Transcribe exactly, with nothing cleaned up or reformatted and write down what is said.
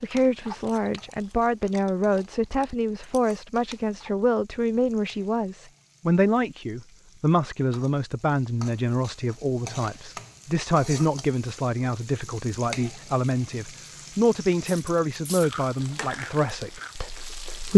The carriage was large, and barred the narrow road, so Tephany was forced, much against her will, to remain where she was. When they like you, the musculars are the most abandoned in their generosity of all the types. This type is not given to sliding out of difficulties like the Alimentive, nor to being temporarily submerged by them like the Thoracic.